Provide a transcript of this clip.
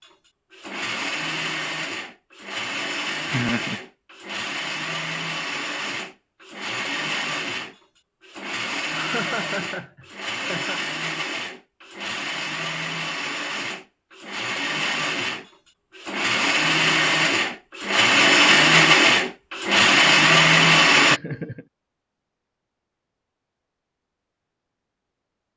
(no speech)